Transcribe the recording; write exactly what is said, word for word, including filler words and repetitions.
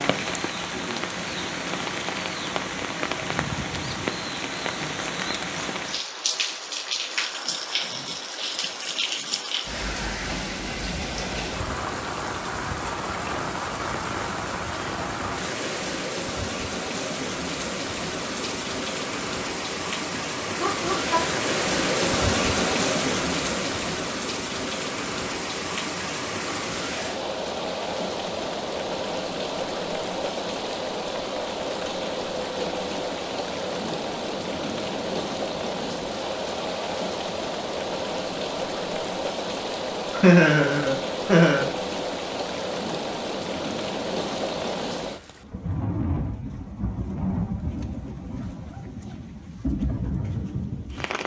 (no speech)